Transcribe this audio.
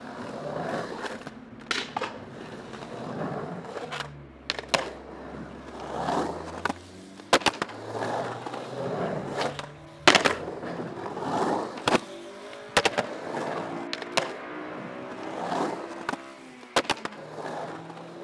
(no speech)